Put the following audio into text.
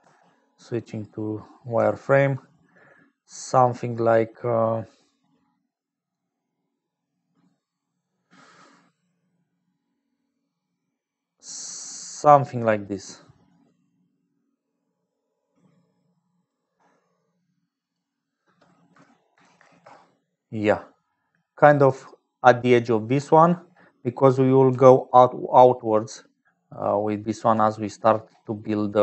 Switching to wireframe, something like this. Yeah, kind of at the edge of this one, because we will go outwards with this one as we start to build